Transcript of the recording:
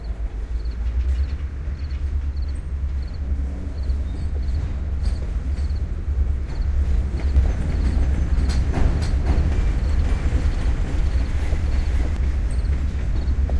(no speech)